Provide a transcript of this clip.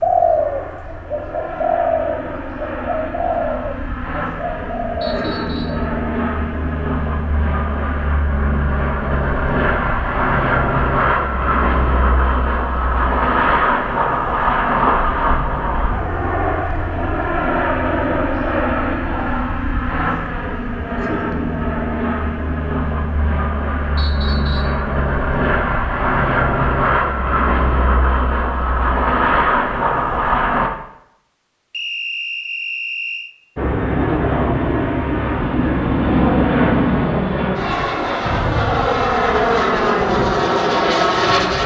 (no speech)